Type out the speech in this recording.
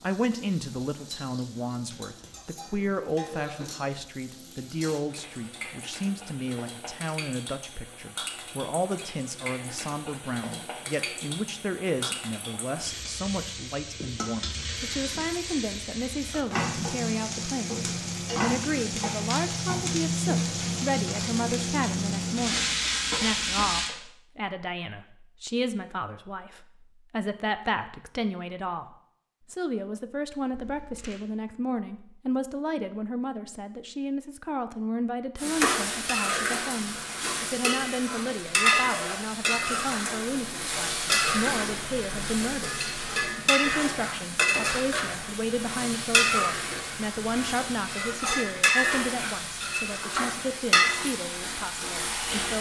I went into the little town of Wandsworth, the queer, old-fashioned high street, the dear old street, which seems to me like a town in a Dutch picture, where all the tints are of the somber brown, yet in which there is, nevertheless, so much light and warmth. But she was finally convinced that Missy Sylvia could carry out the plan, and agreed to have a large quantity of silk ready at her mother's cabin the next morning. And after all, added Diana, she is my father's wife, as if that fact extenuated all. Sylvia was the first one at the breakfast table the next morning, and was delighted when her mother said that she and Mrs. Carleton were invited to luncheon at the house of a friend. If it had not been for Lydia, your father would not have left his home for a lunatic asylum, nor would Clear have been murdered. According to instructions, a policeman had waited behind the closed door, and at the one sharp knock of his superior opened it at once, so that the two slipped in as speedily as possible, and so